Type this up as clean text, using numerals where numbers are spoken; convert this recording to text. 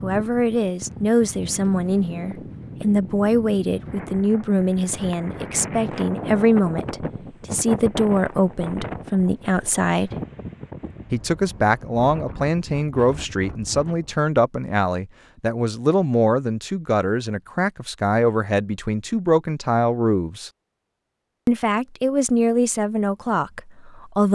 Whoever it is knows there's someone in here. And the boy waited with the new broom in his hand, expecting every moment to see the door opened from the outside. He took us back along a Plantain Grove street and suddenly turned up an alley that was little more than 2 gutters and a crack of sky overhead between 2 broken tile roofs. In fact, it was nearly 7 o'clock.